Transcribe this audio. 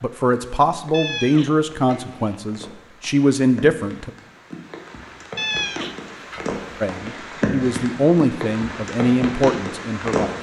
but for its possible dangerous consequences, she was indifferent. He was the only thing of any importance in her life.